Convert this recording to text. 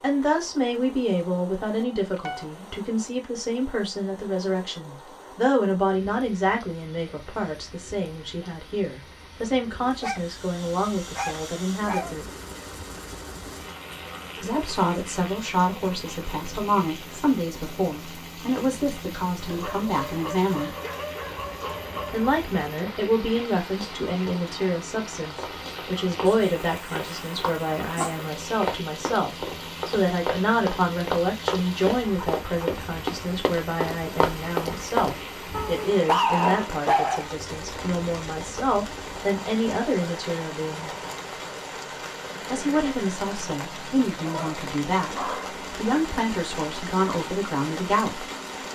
And thus may we be able, without any difficulty, to conceive the same person at the resurrection, though in a body not exactly in make or parts the same which he had here, the same consciousness going along with the soul that inhabits it. Zeb saw that several shod horses had passed along it some days before, and it was this that caused him to come back and examine it. In like manner, it will be in reference to any immaterial substance, which is void of that consciousness whereby I am myself to myself, so that I cannot upon recollection join with that present consciousness whereby I am now myself. It is, in that part of its existence, no more myself than any other immaterial being. As he would have himself said, he knew no one could do that. The young planter's horse had gone over the ground at a gallop.